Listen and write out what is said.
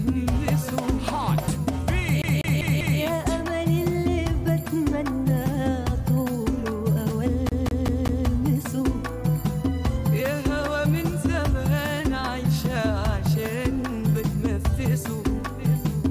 (no speech)